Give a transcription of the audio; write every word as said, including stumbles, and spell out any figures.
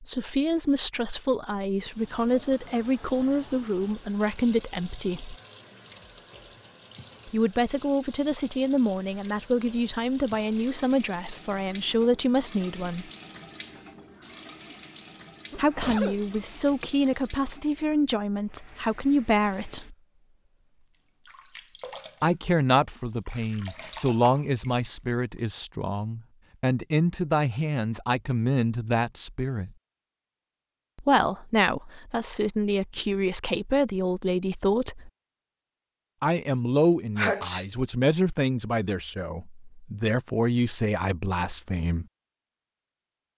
Sophia's mistrustful eyes reconnoitered every corner of the room and reckoned it empty. "You would better go over to the city in the morning, and that will give you time to buy a new summer dress, for I am sure that you must need one." "How can you, with so keen a capacity for enjoyment, how can you bear it?" "I care not for the pain, so long as my spirit is strong, and into thy hands I commend that spirit." Well, now, that's certainly a curious caper, the old lady thought. "I am low in your eyes, which measure things by their show. Therefore you say I blaspheme."